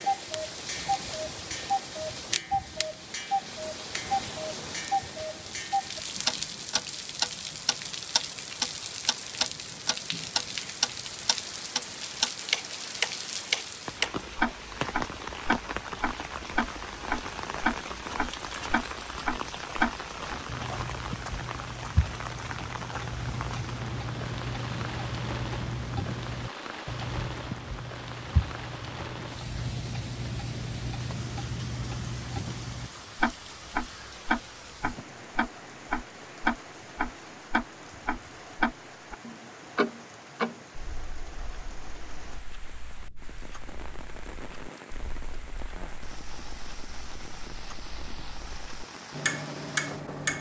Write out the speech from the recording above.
(no speech)